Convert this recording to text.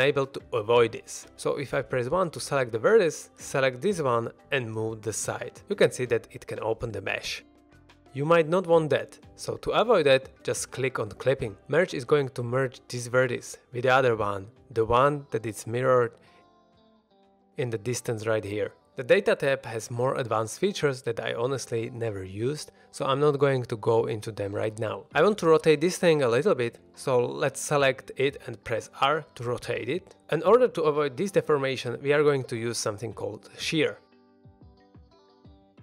able to avoid this. So if I press 1 to select the vertex, select this one and move the side. You can see that it can open the mesh. You might not want that, so to avoid that, just click on clipping. Merge is going to merge this vertex with the other one, the one that is mirrored in the distance right here. The data tab has more advanced features that I honestly never used, so I'm not going to go into them right now. I want to rotate this thing a little bit, so let's select it and press R to rotate it. In order to avoid this deformation, we are going to use something called shear.